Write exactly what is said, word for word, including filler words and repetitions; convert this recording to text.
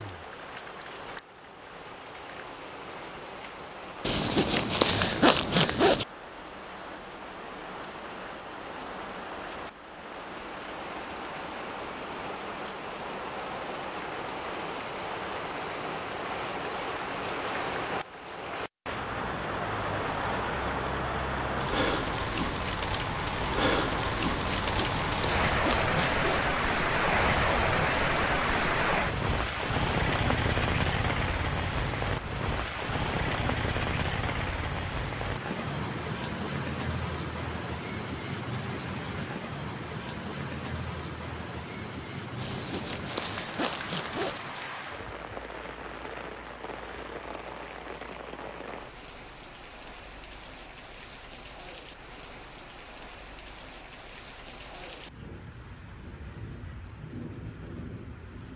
(no speech)